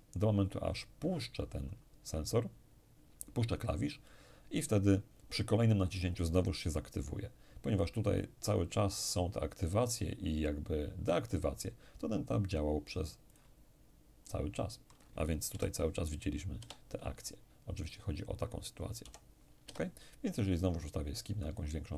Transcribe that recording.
do momentu, aż puszczę ten sensor, puszczę klawisz i wtedy przy kolejnym naciśnięciu znowuż się zaktywuje. Ponieważ tutaj cały czas są te aktywacje i jakby deaktywacje, to ten tab działał przez cały czas. A więc tutaj cały czas widzieliśmy te akcje. Oczywiście chodzi o taką sytuację. Okay? Więc jeżeli znowu ustawię skip na jakąś większą